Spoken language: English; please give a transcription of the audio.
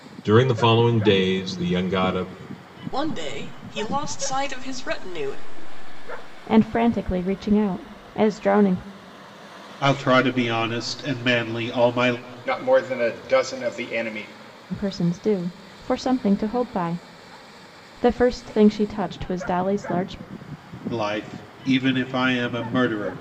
During the following days, the young god of... One day, he lost sight of his retinue. And frantically reaching out, as drowning. I'll try to be honest and manly all my... Not more than a dozen of the enemy. Persons do, for something to hold by. The first thing she touched was Dolly's large... life, even if I am a murderer.